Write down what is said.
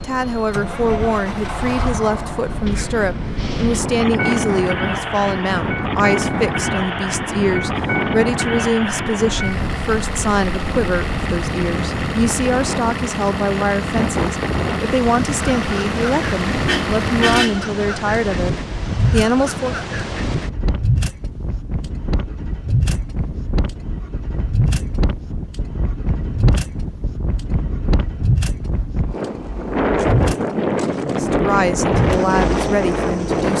Tad, however, forewarned, had freed his left foot from the stirrup and was standing easily over his fallen mount, eyes fixed on the beast's ears, ready to resume his position at the first sign of a quiver of those ears. "You see, our stock is held by wire fences. If they want to stampede, we let them. Let them run until they're tired of it. The animals rise until the lad was ready for him to do